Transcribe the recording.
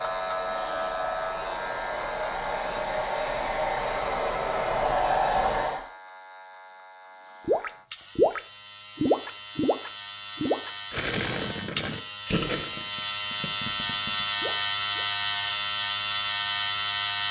(no speech)